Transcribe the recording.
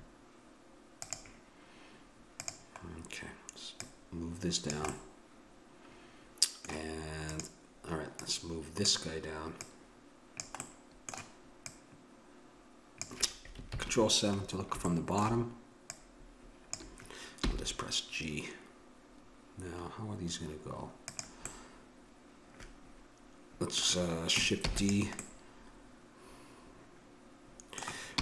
Okay, let's move this down. And all right, let's move this guy down. Control 7 to look from the bottom. I'll just press G. Now, how are these going to go? Let's Shift D.